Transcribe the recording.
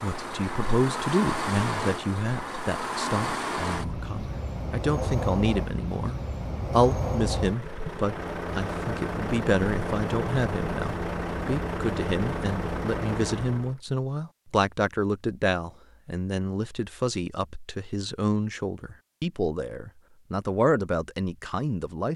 What do you propose to do now that you have that star on your collar? I don't think I'll need him anymore. I'll miss him, but I think it would be better if I don't have him now. Be good to him and let me visit him once in a while. Black Doctor looked at Dal, and then lifted Fuzzy up to his own shoulder. People there, not a word about any kind of life